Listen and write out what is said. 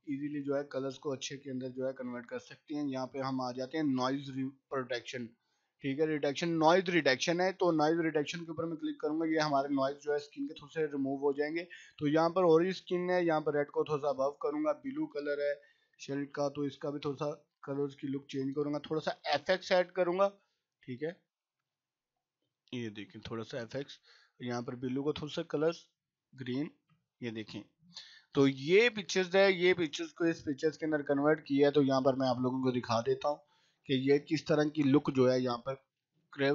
Easily जो है colours को अच्छे के अंदर जो है कन्वर्ट कर सकते हैं। यहाँ पे हम आ जाते हैं नॉइज प्रोटेक्शन, ठीक है, रिडक्शन, नॉइज रिडक्शन है। तो नॉइज रिडक्शन के ऊपर मैं क्लिक करूंगा, ये हमारे नॉइज जो है स्किन के थ्रू से रिमूव हो जाएंगे। तो यहाँ पर ऑरेंज स्किन है, यहाँ पर रेड को थोड़ा सा अबव करूंगा, ब्लू कलर है शर्ट का, तो इसका भी थोड़ा सा कलर्स की लुक चेंज करूंगा, थोड़ा सा एफएक्स ऐड करूंगा, ठीक है, ये देखें थोड़ा सा एफएक्स। यहाँ पर ब्लू को थोड़ा सा कलर्स ग्रीन, ये देखें। तो ये पिक्चर्स है, ये पिक्चर्स को इस पिक्चर्स के अंदर कन्वर्ट किया है। तो यहाँ पर मैं आप लोगों को दिखा देता हूँ कि ये किस तरह की लुक जो है यहाँ पर